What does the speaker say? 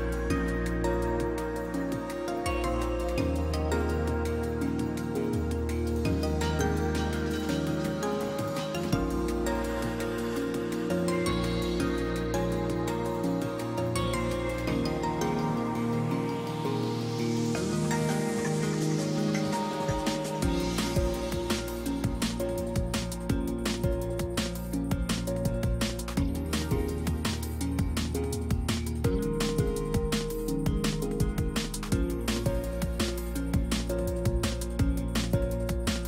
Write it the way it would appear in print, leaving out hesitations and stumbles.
(no speech)